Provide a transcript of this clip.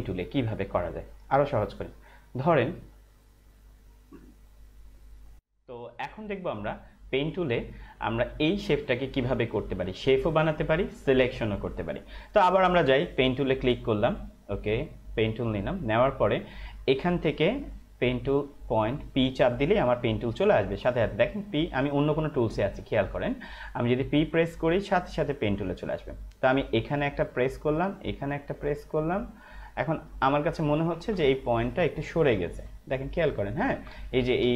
টুলে কিভাবে করা যায় আরো সহজ করে ধরেন তো এখন দেখব আমরা পেন টুলে আমরা এই শেপটাকে কিভাবে করতে পারি শেপও বানাতে পারি সিলেকশনও করতে পারি তো আবার আমরা যাই পেন টুলে ক্লিক করলাম ওকে পেন টুল নিলাম নেওয়ার পরে এখান থেকে পেন টুল পয়েন্ট পি চাপ দিলে আমার পেন টুল চলে আসবে সাথে সাথে দেখেন পি আমি অন্য কোনো টুলসে আছি খেয়াল করেন আমি যদি পি প্রেস করি সাথে সাথে পেন টুলে চলে আসবে তো আমি এখানে একটা প্রেস করলাম এখানে একটা প্রেস করলাম এখন আমার কাছে মনে হচ্ছে যে এই পয়েন্টটা একটু সরে গেছে দেখেন খেয়াল করেন হ্যাঁ এই যে এই